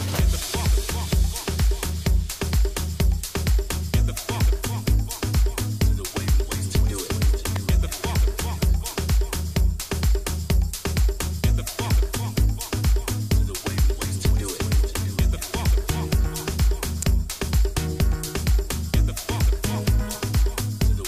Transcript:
(no speech)